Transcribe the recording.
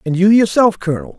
And you yourself, Colonel,